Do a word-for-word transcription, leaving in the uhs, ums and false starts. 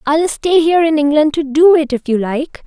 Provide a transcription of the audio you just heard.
I'll stay here in England to do it if you like.